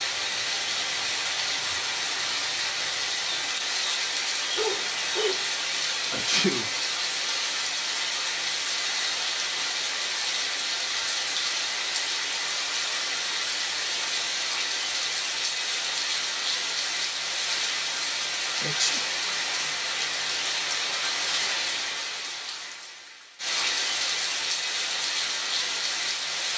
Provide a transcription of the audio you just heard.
Achoo.